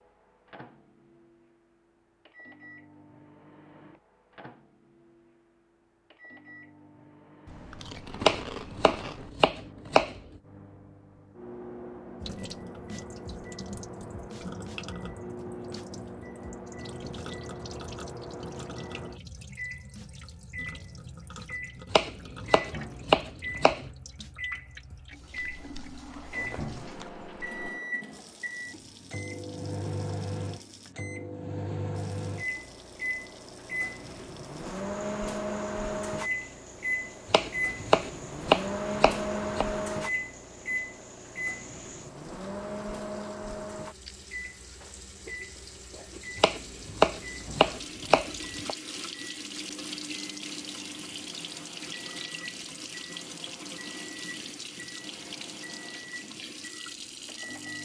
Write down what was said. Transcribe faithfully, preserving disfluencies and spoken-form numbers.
(no speech)